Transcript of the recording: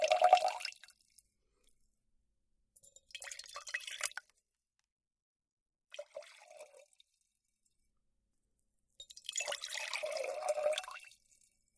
(no speech)